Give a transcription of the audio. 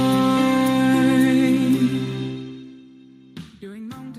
(no speech)